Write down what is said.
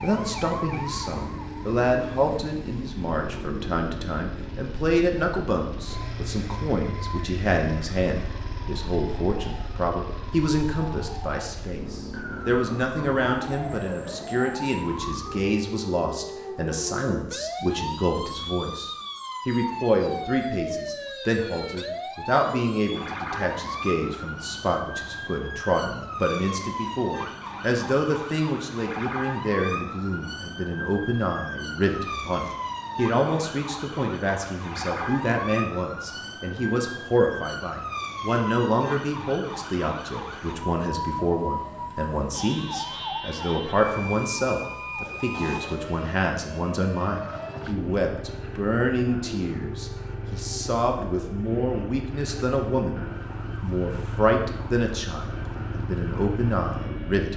Without stopping his song, the lad halted in his march from time to time and played at knuckle bones with some coins which he had in his hand. His whole fortune, probably. He was encompassed by space. There was nothing around him but an obscurity in which his gaze was lost, and a silence which engulfed his voice. He recoiled 3 paces, then halted, without being able to detach his gaze from the spot which his foot had trodden but an instant before, as though the thing which lay glittering there in the gloom had been an open eye riveted upon him. He had almost reached the point of asking himself who that man was, and he was horrified by it. One no longer beholds the object which one has before one, and one sees, as though apart from oneself, the figures which one has in one's own mind. He wept burning tears. He sobbed with more weakness than a woman, more fright than a child, and with an open eye riveted